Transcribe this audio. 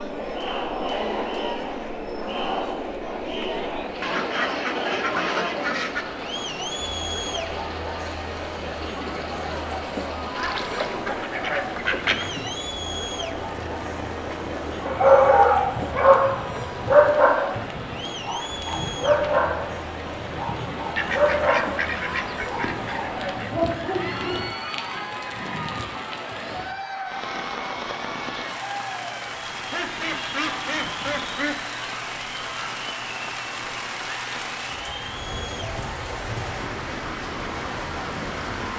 (no speech)